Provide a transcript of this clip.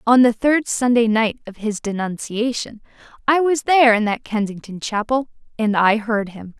On the third Sunday night of his denunciation, I was there in that Kensington chapel, and I heard him.